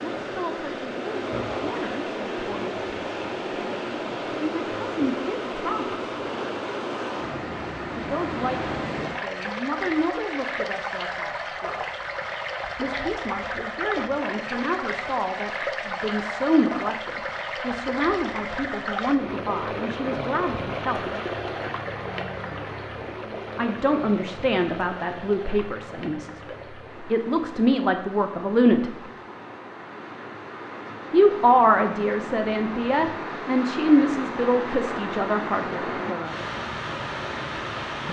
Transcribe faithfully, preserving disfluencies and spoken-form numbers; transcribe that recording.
Miss Peasemarsh was very willing, for now her stall that had been so neglected was surrounded by people who wanted to buy, and she was glad to help. "I don't understand about that blue paper," said Missus Bill. "It looks to me like the work of a lunatic." "You are a dear," said Anthea, and she and Missus Biddle kissed each other heartily.